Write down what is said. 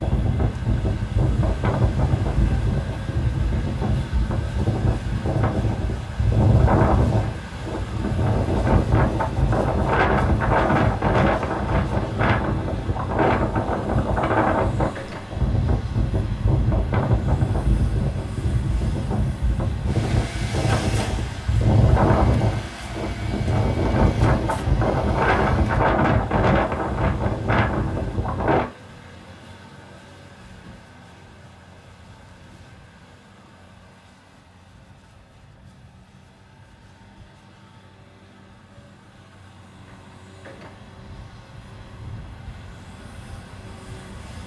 (no speech)